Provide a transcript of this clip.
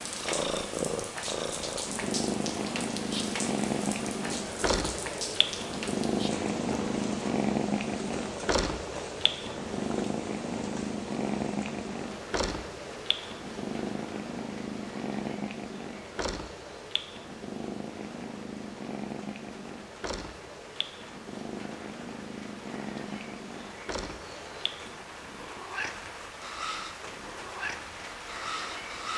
(no speech)